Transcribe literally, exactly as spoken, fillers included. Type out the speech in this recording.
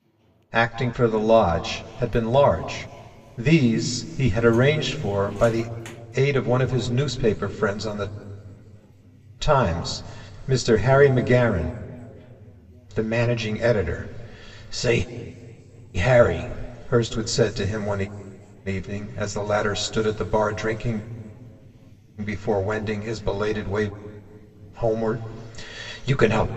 acting for the lodge, had been large. These he had arranged for by the aid of one of his newspaper friends on the Times, Mister Harry McGarren, the managing editor. "Say, Harry," Herstwood said to him one evening, as the latter stood at the bar drinking before wending his belated way homeward, "you can help